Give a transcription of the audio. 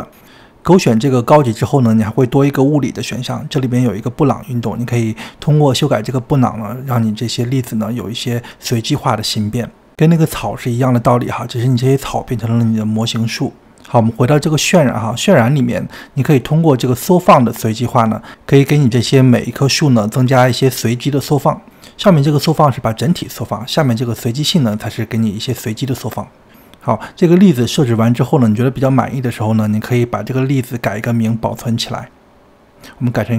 勾选这个高级之后呢，你还会多一个物理的选项，这里边有一个布朗运动，你可以通过修改这个布朗呢，让你这些粒子呢有一些随机化的形变，跟那个草是一样的道理哈，只是你这些草变成了你的模型数。好，我们回到这个渲染哈，渲染里面你可以通过这个缩放的随机化呢，可以给你这些每一棵树呢增加一些随机的缩放。上面这个缩放是把整体缩放，下面这个随机性呢才是给你一些随机的缩放。好，这个例子设置完之后呢，你觉得比较满意的时候呢，你可以把这个例子改一个名保存起来。我们改成